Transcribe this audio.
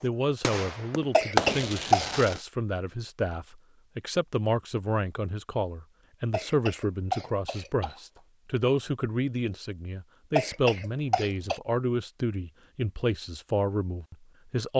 There was, however, little to distinguish his dress from that of his staff, except the marks of rank on his collar, and the service ribbons across his breast. To those who could read the insignia, they spelled many days of arduous duty in places far removed. His